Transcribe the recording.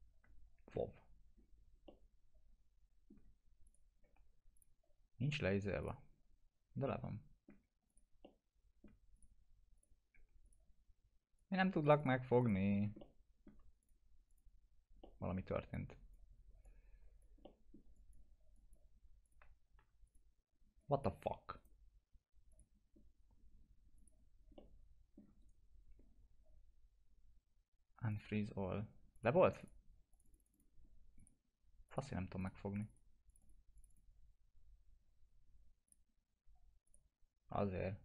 Wow. Nincs leizélve. De le van. Én nem tudlak megfogni. Valami történt. What the fuck? Unfreeze all. Le volt? Faszi, nem tudom megfogni. Azért.